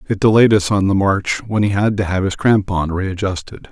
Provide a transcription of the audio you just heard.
It delayed us on the march when he had to have his crampon readjusted.